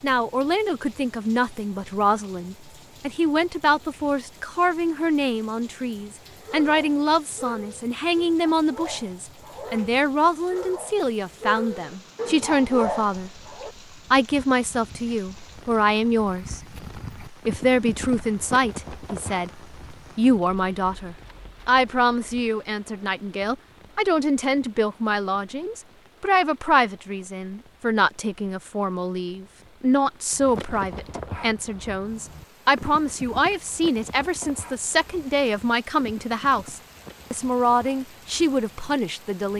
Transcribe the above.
Now, Orlando could think of nothing but Rosalind, and he went about the forest carving her name on trees, and writing love sonnets and hanging them on the bushes. And there Rosalind and Celia found them. She turned to her father. "I give myself to you, for I am yours. If there be truth in sight," he said, "you are my daughter." "I promise you," answered Nightingale, "I don't intend to bilk my lodgings, but I have a private reason for not taking a formal leave." "Not so private," answered Jones. "I promise you I have seen it ever since the second day of my coming to the house. This marauding, she would have punished the delinquent.